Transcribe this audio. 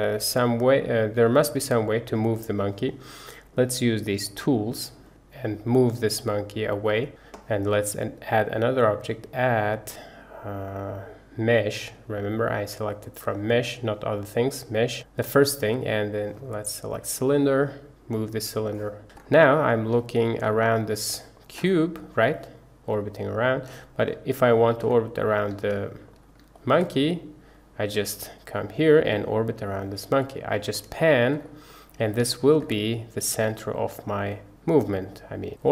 some way. There must be some way to move the monkey. Let's use these tools and move this monkey away. And let's add another object. Add mesh. Remember, I selected from mesh, not other things. Mesh, the first thing, and then let's select cylinder. Move the cylinder. Now I'm looking around this cube, right? Orbiting around. But if I want to orbit around the monkey, I just come here and orbit around this monkey. I just pan, and this will be the center of my movement.